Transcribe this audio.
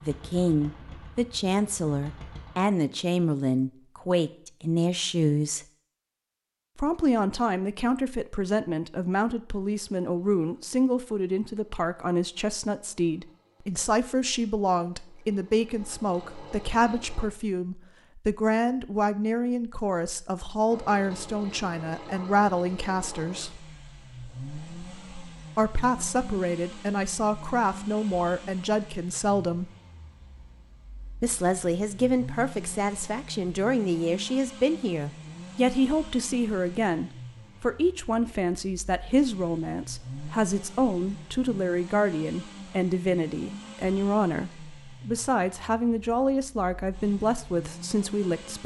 The king, the chancellor, and the chamberlain quaked in their shoes. Promptly on time, the counterfeit presentment of mounted policeman O'Roon single-footed into the park on his chestnut steed. In Cypher she belonged, in the bacon smoke, the cabbage perfume, the grand Wagnerian chorus of hulled ironstone china and rattling casters. Our paths separated, and I saw Kraft no more and Judkins seldom. Miss Leslie has given perfect satisfaction during the year she has been here. Yet he hoped to see her again, for each one fancies that his romance has its own tutelary guardian and divinity, and your honor. Besides, having the jolliest lark I've been blessed with since we licked Spain.